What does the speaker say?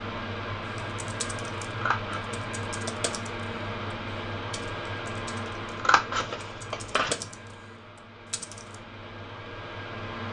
(no speech)